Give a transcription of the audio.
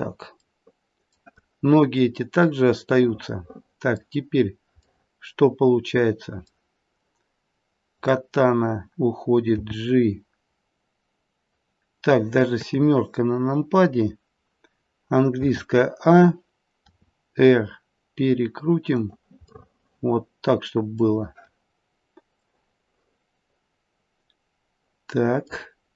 Так. Ноги эти также остаются. Так, теперь что получается? Катана уходит G. Так, даже семерка на нампаде. Английская А. R. Перекрутим. Вот так, чтобы было. Так.